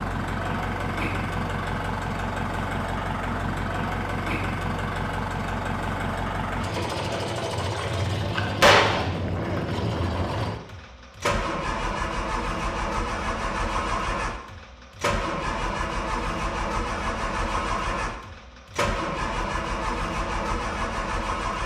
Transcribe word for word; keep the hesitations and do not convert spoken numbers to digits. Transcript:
(no speech)